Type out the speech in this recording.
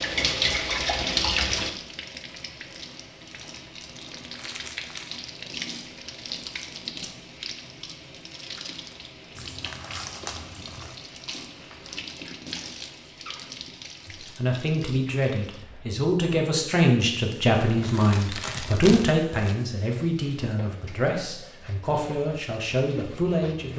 And a thing to be dreaded is altogether strange to the Japanese mind, but all take pains that every detail of the dress and coiffure shall show the full age of